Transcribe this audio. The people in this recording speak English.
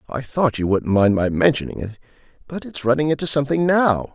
I thought you wouldn't mind my mentioning it, but it's running into something now.